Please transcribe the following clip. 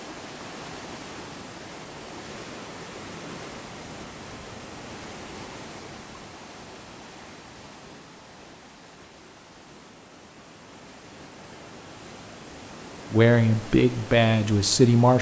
Wearing a big badge with city marshal.